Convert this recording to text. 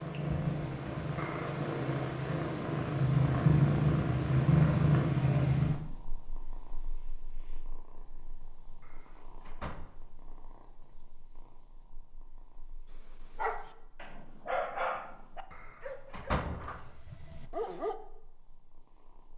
(no speech)